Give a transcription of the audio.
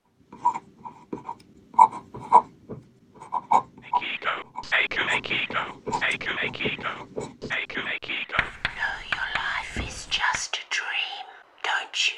Your life is just a dream. Don't you